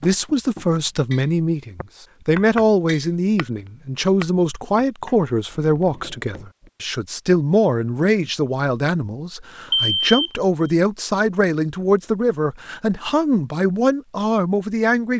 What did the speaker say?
This was the first of many meetings. They met always in the evening, and chose the most quiet quarters for their walks together. Should still more enrage the wild animals, I jumped over the outside railing towards the river, and hung by one arm over the angry